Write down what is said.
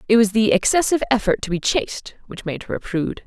It was the excessive effort to be chaste which made her a prude.